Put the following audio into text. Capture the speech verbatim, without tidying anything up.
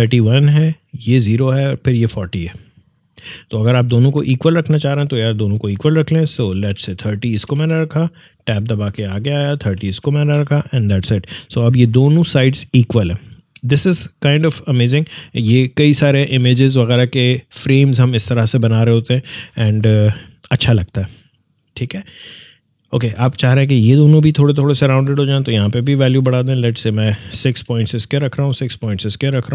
Thirty one है, ये zero है और फिर ये फोर्टी है। तो अगर आप दोनों को इक्वल रखना चाह रहे हैं तो यार दोनों को इक्वल रख लें। सो लेट्स से थर्टी इसको मैंने रखा, टैब दबा के आगे आया, थर्टी इसको मैंने रखा एंड दैट्स इट। सो अब ये दोनों साइड्स इक्वल है। This is kind of amazing. ये कई सारे इमेजेस वगैरह के फ्रेम्स हम इस तरह से बना रहे होते हैं एंड uh, अच्छा लगता है। ठीक है, ओके okay, आप चाह रहे हैं कि ये दोनों भी थोड़े थोड़े से राउंडेड हो जाएं तो यहाँ पे भी वैल्यू बढ़ा दें। लेट्स से मैं सिक्स पॉइंट्स इसके रख रहा हूँ, सिक्स पॉइंट्स इसके रख रहा हूँ।